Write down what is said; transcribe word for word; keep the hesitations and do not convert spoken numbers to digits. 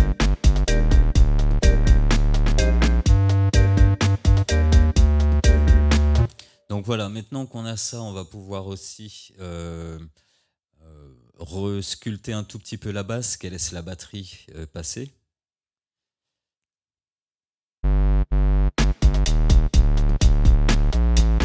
Donc voilà, maintenant qu'on a ça, on va pouvoir aussi euh, euh, resculpter un tout petit peu la basse, qu'elle laisse la batterie euh, passer.